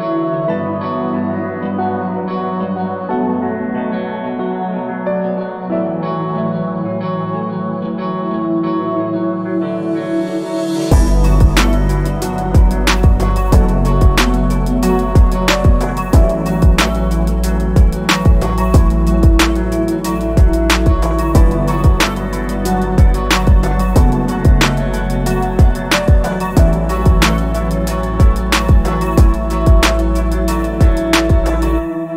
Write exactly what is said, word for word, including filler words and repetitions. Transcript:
(no speech)